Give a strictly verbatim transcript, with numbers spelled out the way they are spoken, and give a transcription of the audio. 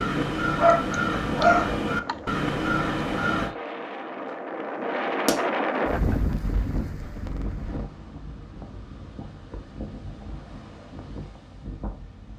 (no speech)